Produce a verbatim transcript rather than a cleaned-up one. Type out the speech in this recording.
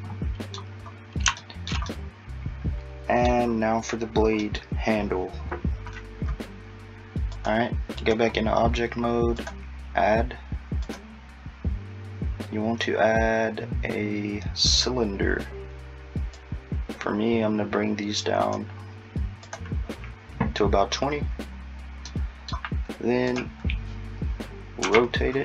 And now for the blade handle. Alright, go back into object mode, add. You want to add a cylinder. For me, I'm going to bring these down to about twenty. Then rotate it.